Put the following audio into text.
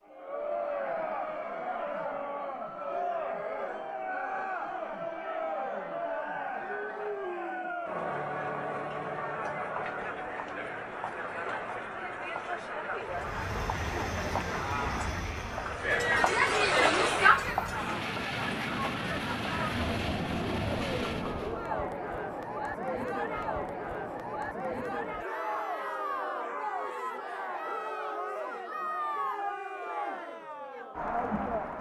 (no speech)